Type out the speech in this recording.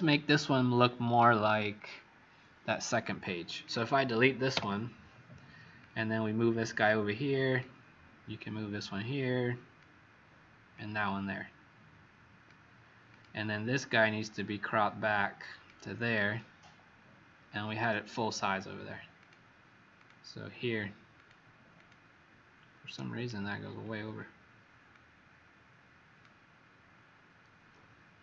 make this one look more like that second page. So if I delete this one and then we move this guy over here, you can move this one here and that one there. And then this guy needs to be cropped back to there, and we had it full size over there. So here, for some reason that goes way over.